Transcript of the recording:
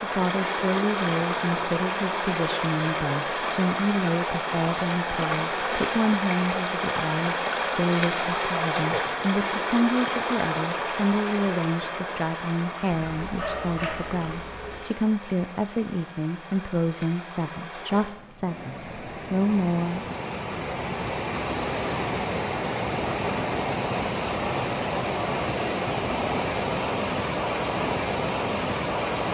The father slowly rose and quitted his position on the bed, gently laid the head on the pillow, put one hand over the eyes, still lifted to heaven, and with the fingers of the other, tenderly arranged the straggling hair on each side of the brow. She comes here every evening and throws in 7, just 7, no more.